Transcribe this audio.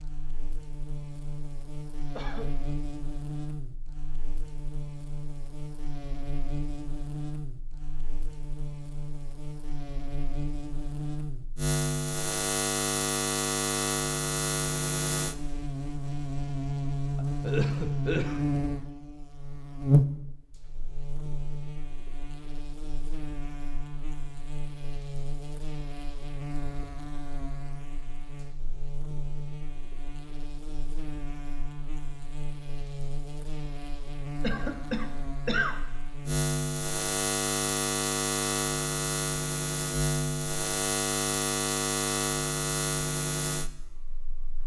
(no speech)